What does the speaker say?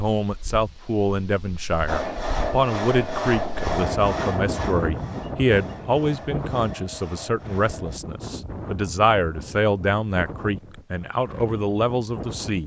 home at South Pool in Devonshire, upon a wooded creek of the Salcombe estuary, he had always been conscious of a certain restlessness, a desire to sail down that creek and out over the levels of the sea.